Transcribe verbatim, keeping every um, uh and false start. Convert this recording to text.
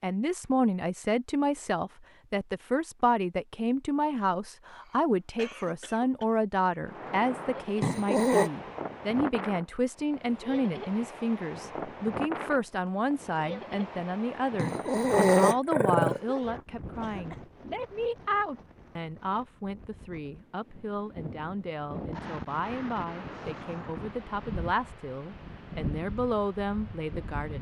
And this morning I said to myself that the first body that came to my house I would take for a son or a daughter, as the case might be. Then he began twisting and turning it in his fingers, looking first on one side and then on the other. And all the while Ill Luck kept crying, "Let me out!" And off went the three, up hill and down dale, until by and by they came over the top of the last hill, and there below them lay the garden.